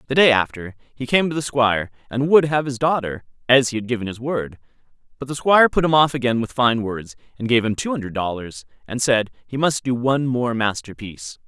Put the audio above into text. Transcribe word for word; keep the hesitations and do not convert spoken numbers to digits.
The day after, he came to the squire, and would have his daughter, as he had given his word. But the squire put him off again with fine words, and gave him two hundred dollars, and said he must do one more masterpiece.